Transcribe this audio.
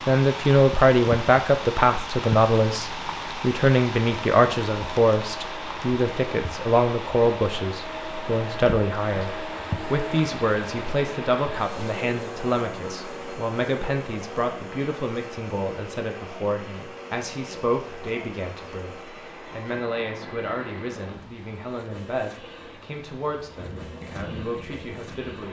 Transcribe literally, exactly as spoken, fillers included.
Then the funeral party went back up the path to the Nautilus, returning beneath the arches of the forest, through the thickets, along the coral bushes, going steadily higher. With these words he placed the double cup in the hands of Telemachus, while Megapenthes brought the beautiful mixing bowl and set it before him. As he spoke, day began to break, and Menelaus, who had already risen, leaving Helen in bed, came towards them. "Now we will treat you hospitably,"